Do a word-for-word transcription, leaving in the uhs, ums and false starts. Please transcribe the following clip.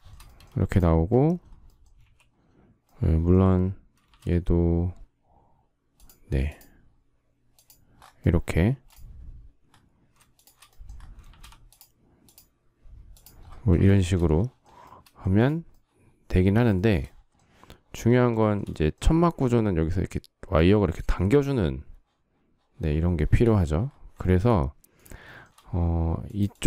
이렇게 나오고, 네, 물론 얘도 네 이렇게 뭐 이런 식으로 하면 되긴 하는데, 중요한 건 이제 천막 구조는 여기서 이렇게 와이어가 이렇게 당겨주는 네 이런 게 필요하죠. 그래서 어, 이쪽